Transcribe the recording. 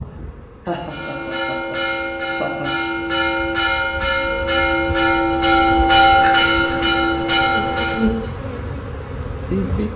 Please be